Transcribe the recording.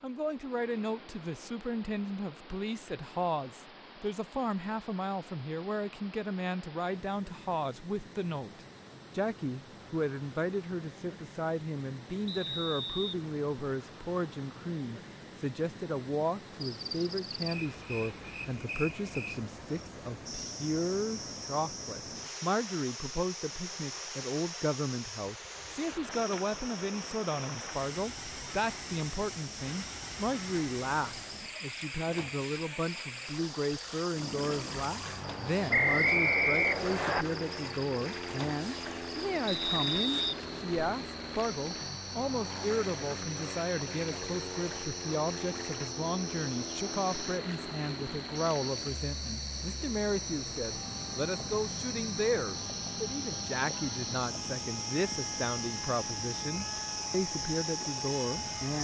I'm going to write a note to the Superintendent of Police at Hawes. There's a farm half a mile from here where I can get a man to ride down to Hawes with the note. Jackie, who had invited her to sit beside him and beamed at her approvingly over his porridge and cream, suggested a walk to his favorite candy store and the purchase of some sticks of pure chocolate. Marjorie proposed a picnic at Old Government House. See if he's got a weapon of any sort on him, Spargo. That's the important thing. Marjorie laughed as she patted the little bunch of blue-gray fur in Dora's lap. Then Marjorie's bright face appeared at the door, and, "May I come in?" she asked. Spargo, almost irritable from desire to get at close grips with the objects of his long journey, shook off Breton's hand with a growl of resentment. Mr. Merrithew said, "Let us go shooting bears." But even Jackie did not second this astounding proposition. Face appeared at the door, and